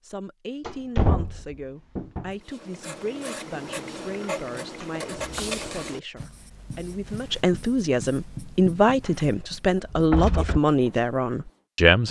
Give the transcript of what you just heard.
Some 18 months ago, I took this brilliant bunch of brain birds to my esteemed publisher, and with much enthusiasm invited him to spend a lot of money thereon. Gems